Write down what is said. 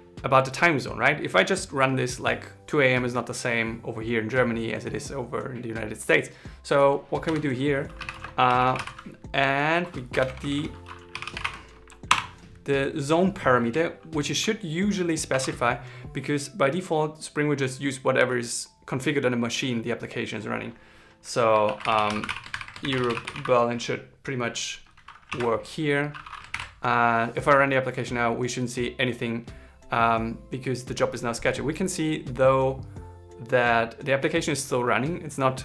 about the time zone, right? If I just run this, like 2 AM is not the same over here in Germany as it is over in the United States. So what can we do here? And we got the zone parameter, which you should usually specify, because by default, Spring will just use whatever is configured on the machine the application is running. So Europe Berlin should pretty much work here. If I run the application now, we shouldn't see anything because the job is now scheduled. We can see though that the application is still running. It's not